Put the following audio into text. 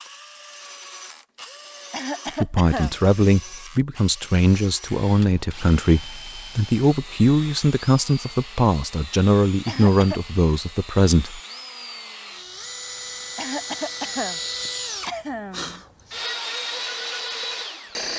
Occupied in traveling, we become strangers to our native country, and the over-curious in the customs of the past are generally ignorant of those of the present.